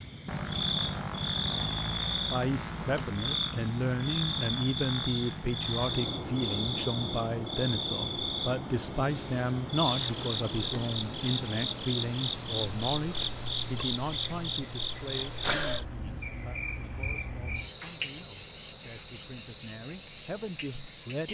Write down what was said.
By his cleverness and learning, and even the patriotic feeling shown by Denisov, but despises them not because of his own intellect, feelings, or knowledge. He did not try to display any of these, but because of something else, says the Princess Mary. Haven't you read